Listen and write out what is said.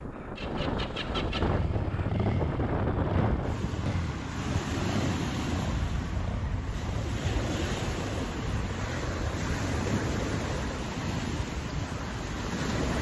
(no speech)